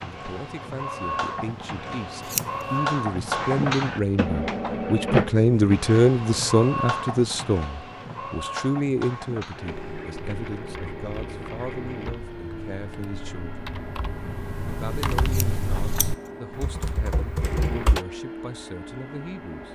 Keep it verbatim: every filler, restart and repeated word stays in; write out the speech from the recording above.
poetic fancy of the ancient East, even the resplendent rainbow, which proclaimed the return of the sun after the storm, was truly interpreted as evidence of God's fatherly love and care for his children. The Babylonian gods, the host of heaven, were worshipped by certain of the Hebrews.